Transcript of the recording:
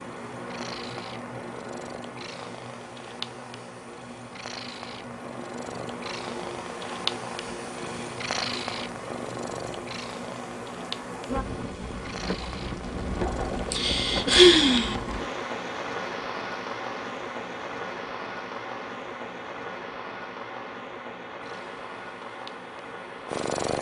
(no speech)